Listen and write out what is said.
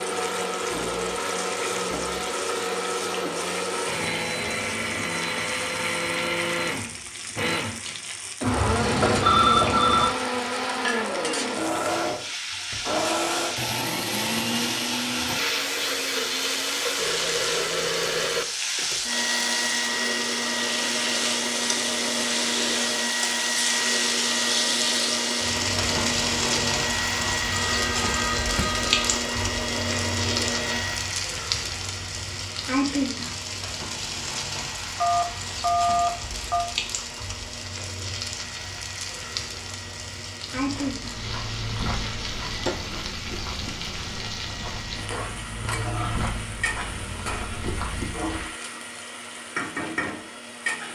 (no speech)